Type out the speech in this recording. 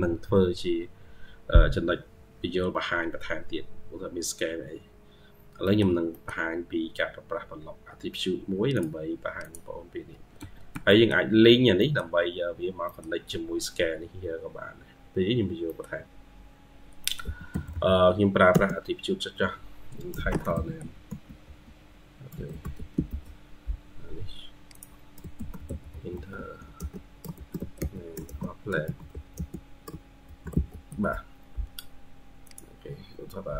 នឹងធ្វើជាចំណុចពយល់បង្ហាញបន្ថែមទៀតព្រោះមាន scale អីឥឡូវខ្ញុំនឹងបង្ហាញពីការប្រើប្រាស់ block attribute មួយដើម្បីបង្ហាញបងប្អូនពីនេះហើយយើងអាច link អានេះដើម្បីវាមក connect ជាមួយ scale នេះក៏បានដែរពេលខ្ញុំពយល់បន្ថែមខ្ញុំប្រើប្រាស់ attribute ចោះ title name អូខេ enter name apply បាទអូខេទៅថា